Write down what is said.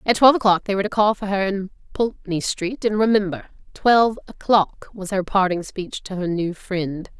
At 12 o'clock, they were to call for her in Pulteney Street, and remember, 12 o'clock was her parting speech to her new friend.